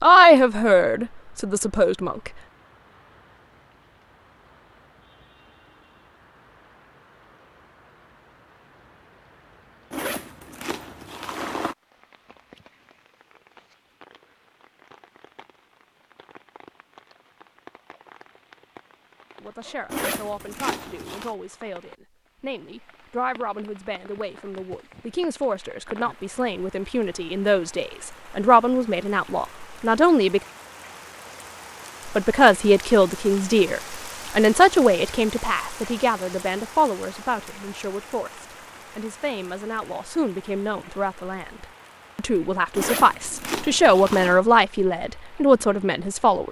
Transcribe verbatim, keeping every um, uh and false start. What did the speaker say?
"I have heard," said the supposed monk. What the sheriff has so often tried to do and always failed in, namely, drive Robin Hood's band away from the wood. The king's foresters could not be slain with impunity in those days, and Robin was made an outlaw, not only because, but because he had killed the king's deer, and in such a way it came to pass that he gathered a band of followers about him in Sherwood Forest, and his fame as an outlaw soon became known throughout the land. The two will have to suffice to show what manner of life he led, and what sort of men his followers